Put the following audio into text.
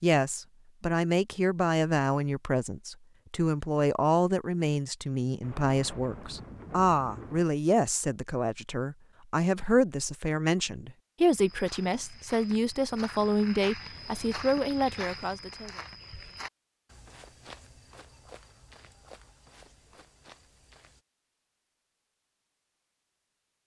Yes, but I make hereby a vow in your presence, to employ all that remains to me in pious works. Ah, really, yes, said the coadjutor. I have heard this affair mentioned. Here's a pretty mess, said Eustace on the following day, as he threw a letter across the table.